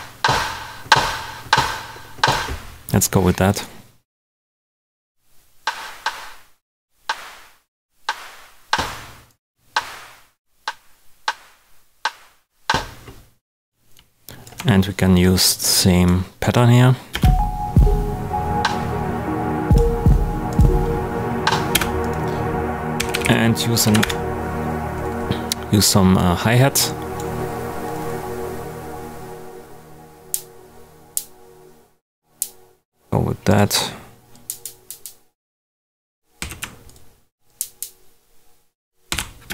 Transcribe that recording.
Let's go with that. And we can use the same pattern here. And use some hi-hats. Go with that.